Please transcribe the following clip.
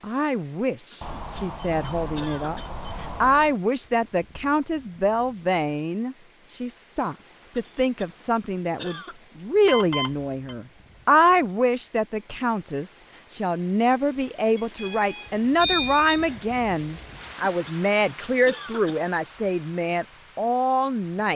"I wish," she said, holding it up, "I wish that the Countess Belvane " She stopped to think of something that would really annoy her. "I wish that the Countess shall never be able to write another rhyme again. I was mad clear through and I stayed mad all night.